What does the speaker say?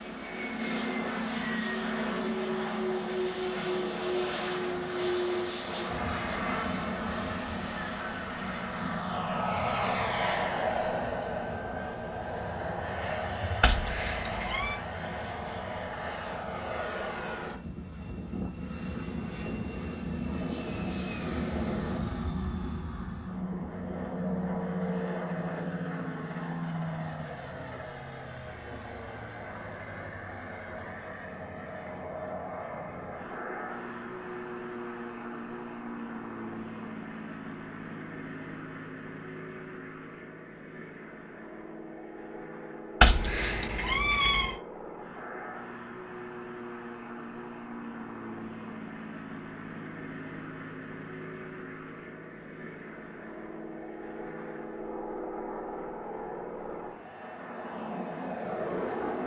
(no speech)